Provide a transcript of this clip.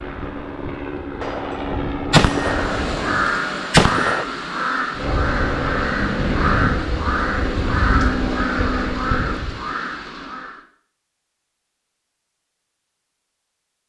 (no speech)